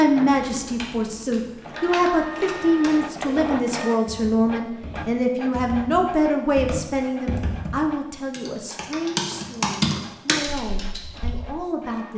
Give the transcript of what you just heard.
Your Majesty, forsooth, you have but 15 minutes to live in this world, Sir Norman, and if you have no better way of spending them, I will tell you a strange story, my own, and all about this.